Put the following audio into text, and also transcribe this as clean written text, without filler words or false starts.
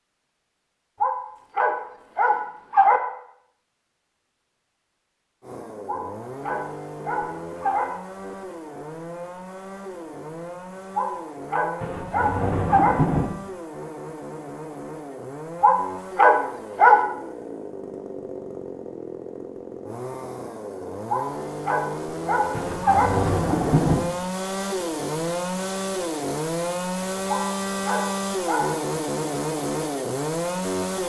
(no speech)